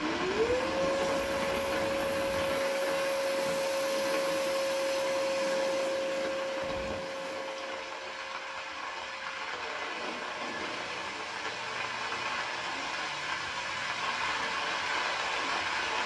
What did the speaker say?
(no speech)